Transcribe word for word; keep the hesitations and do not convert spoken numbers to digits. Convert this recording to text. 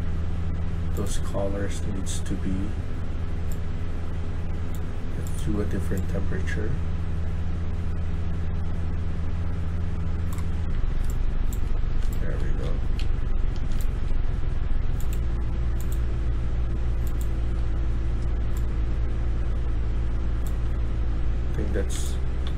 those colors needs to be to a different temperature. There we go. I think that's